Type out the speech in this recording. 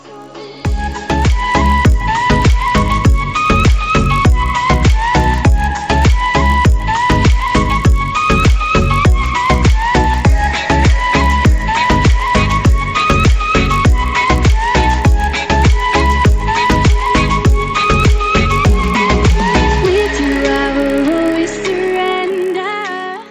(no speech)